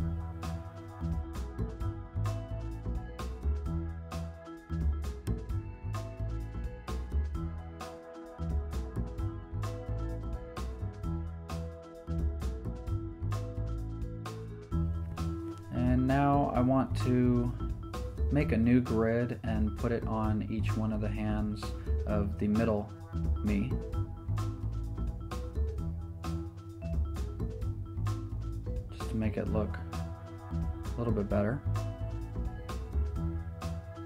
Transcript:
And now I want to make a new grid and put it on each one of the hands of the middle me. Just to make it look a little bit better.